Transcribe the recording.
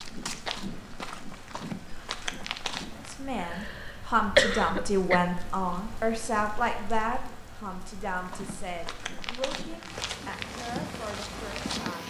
Man, Humpty Dumpty went on herself like that. Humpty Dumpty said, looking at her for the first time.